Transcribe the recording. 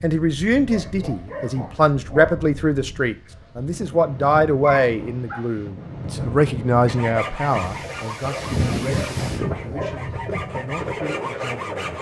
And he resumed his ditty as he plunged rapidly through the streets, and this is what died away in the gloom. So recognising our power, and thus being ready to